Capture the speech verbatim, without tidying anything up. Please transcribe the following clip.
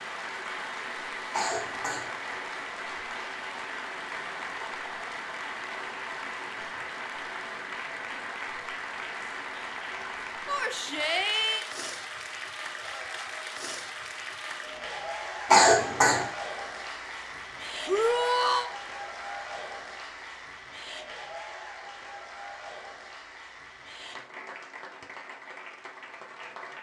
More shades.